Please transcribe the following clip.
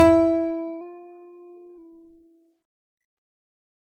(no speech)